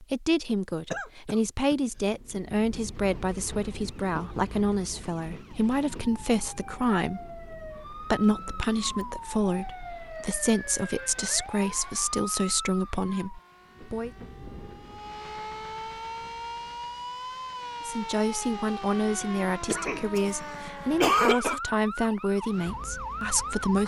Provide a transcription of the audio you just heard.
It did him good, and he's paid his debts and earned his bread by the sweat of his brow, like an honest fellow. He might have confessed the crime, but not the punishment that followed. The sense of its disgrace was still so strong upon him. Boy, and Josie won honours in their artistic careers, and in the course of time found worthy mates. Ask for the most